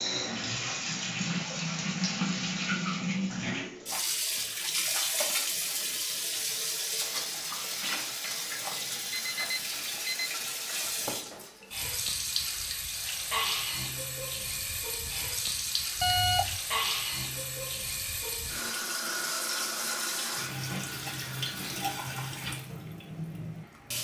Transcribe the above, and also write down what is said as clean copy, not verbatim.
(no speech)